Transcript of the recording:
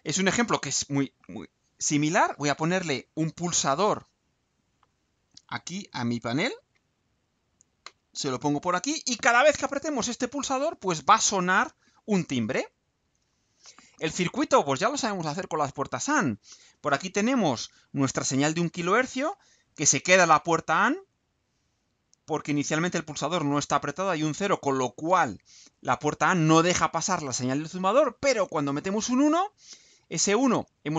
Es un ejemplo que es muy similar. Voy a ponerle un pulsador aquí a mi panel. Se lo pongo por aquí y cada vez que apretemos este pulsador, pues va a sonar un timbre. El circuito, pues ya lo sabemos hacer con las puertas AND. Por aquí tenemos nuestra señal de 1 kHz que se queda en la puerta AND, porque inicialmente el pulsador no está apretado, hay un 0, con lo cual la puerta AND no deja pasar la señal del zumbador, pero cuando metemos un 1, ese 1 hemos